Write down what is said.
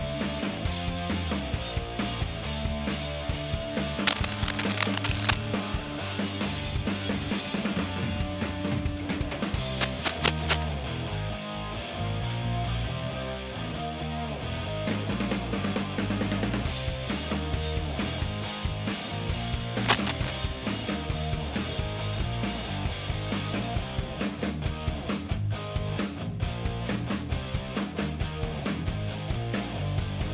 (no speech)